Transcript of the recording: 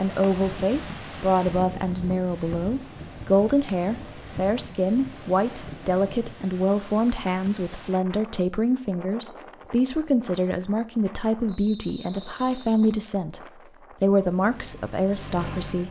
an oval face, broad above and narrow below, golden hair, fair skin, white, delicate, and well-formed hands with slender, tapering fingers. These were considered as marking the type of beauty and of high family descent. They were the marks of aristocracy.